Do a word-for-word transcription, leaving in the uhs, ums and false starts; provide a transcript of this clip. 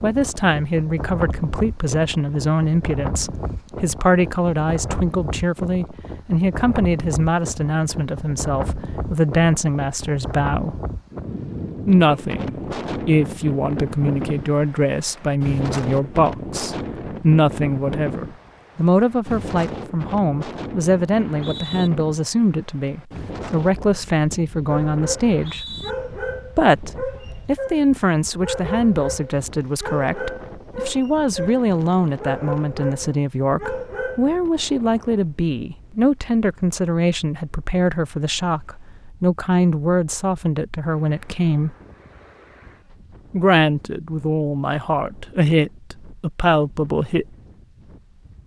By this time he had recovered complete possession of his own impudence. His party-colored eyes twinkled cheerfully, and he accompanied his modest announcement of himself with a dancing master's bow. Nothing, if you want to communicate your address by means of your box. Nothing whatever. The motive of her flight from home was evidently what the handbills assumed it to be, a reckless fancy for going on the stage. But if the inference which the handbill suggested was correct, if she was really alone at that moment in the city of York, where was she likely to be? No tender consideration had prepared her for the shock. No kind word softened it to her when it came. Granted with all my heart, a hit, a palpable hit.